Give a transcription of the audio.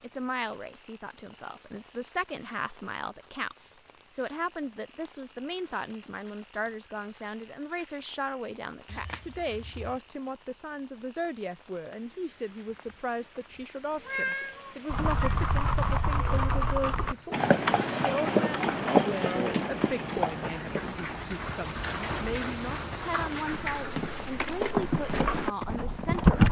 It's a mile race, he thought to himself, and it's the second half mile that counts. So it happened that this was the main thought in his mind when the starter's gong sounded and the racers shot away down the track. Today she asked him what the signs of the zodiac were, and he said he was surprised that she should ask him. It was not a fitting proper thing for little girls to talk about. The old man, well, a big boy may have a sweet tooth sometimes, maybe not. Head on one side, and Quigley put his paw on the center